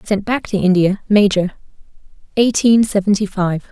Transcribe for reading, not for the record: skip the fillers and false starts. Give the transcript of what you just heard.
Sent back to India, Major. 1875.